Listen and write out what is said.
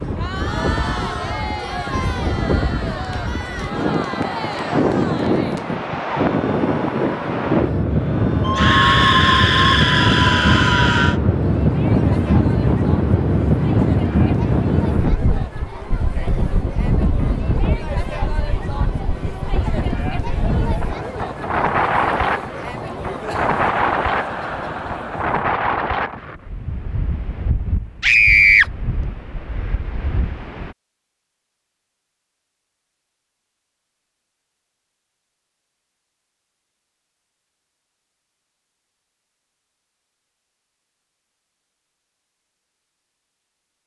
(no speech)